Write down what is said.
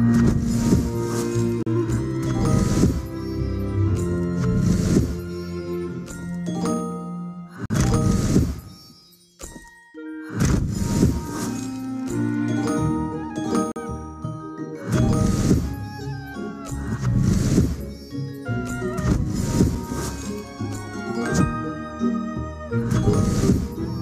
(no speech)